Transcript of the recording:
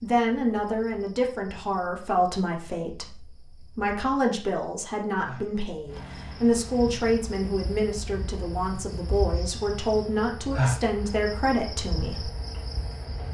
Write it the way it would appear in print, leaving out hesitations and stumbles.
Then another and a different horror fell to my fate. My college bills had not been paid, and the school tradesmen who administered to the wants of the boys were told not to extend their credit to me.